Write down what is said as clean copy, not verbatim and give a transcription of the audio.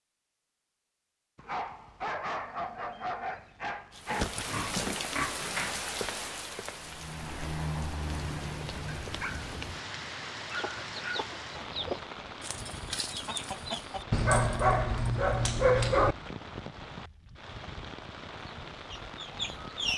(no speech)